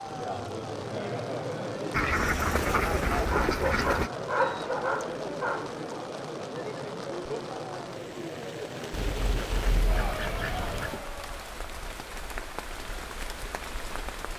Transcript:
(no speech)